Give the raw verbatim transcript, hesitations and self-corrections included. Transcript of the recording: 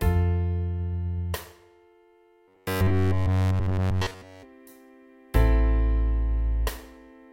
(no speech)